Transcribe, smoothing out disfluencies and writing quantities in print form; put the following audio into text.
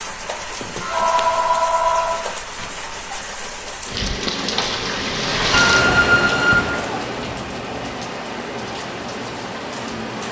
(no speech)